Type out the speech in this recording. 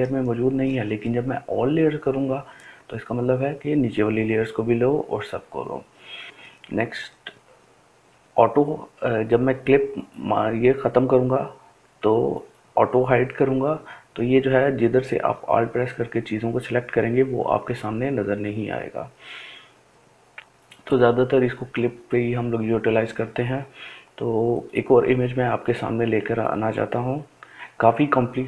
Layer में मौजूद नहीं है, लेकिन जब मैं ऑल लेयर करूँगा तो इसका मतलब है कि नीचे वाली लेयर्स को भी लो और सबको लो। नेक्स्ट ऑटो, जब मैं क्लिप ये ख़त्म करूँगा तो ऑटो हाइड करूँगा, तो ये जो है जिधर से आप ऑल्ट प्रेस करके चीज़ों को सिलेक्ट करेंगे वो आपके सामने नज़र नहीं आएगा। तो ज़्यादातर इसको क्लिप पे ही हम लोग यूटिलाइज़ करते हैं। तो एक और इमेज मैं आपके सामने लेकर आना चाहता हूँ, काफ़ी कम्प्लीट